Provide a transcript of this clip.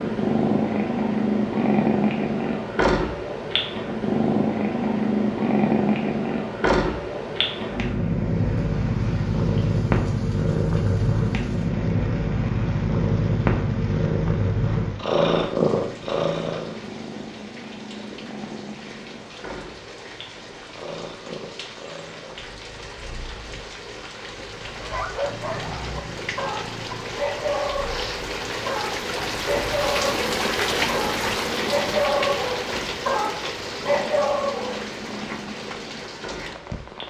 (no speech)